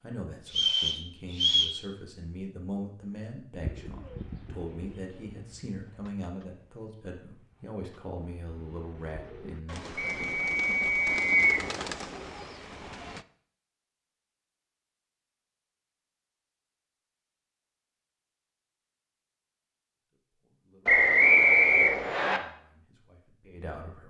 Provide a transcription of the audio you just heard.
I know that sort of feeling came to the surface in me the moment the man, Bagshaw, told me that he had seen her coming out of that fellow's bedroom. He always called me a little rat in his wife had paid out of her